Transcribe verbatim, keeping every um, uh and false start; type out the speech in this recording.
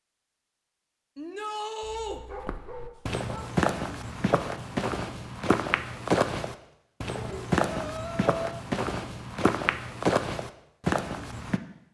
No!